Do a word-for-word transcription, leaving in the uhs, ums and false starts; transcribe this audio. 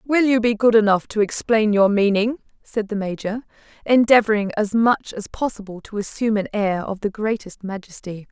"Will you be good enough to explain your meaning?" said the Major, endeavouring as much as possible to assume an air of the greatest majesty.